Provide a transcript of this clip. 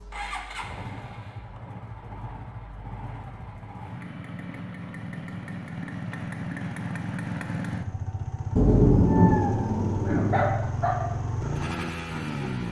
(no speech)